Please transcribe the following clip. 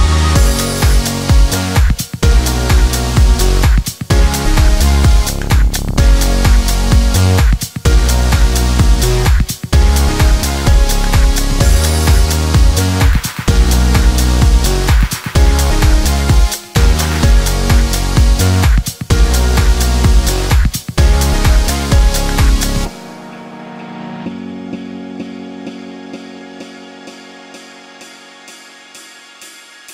(no speech)